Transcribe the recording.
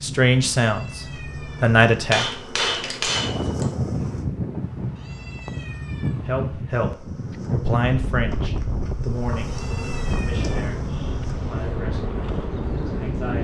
Strange sounds. A night attack. Help, help. Reply in French. The warning. Missionary.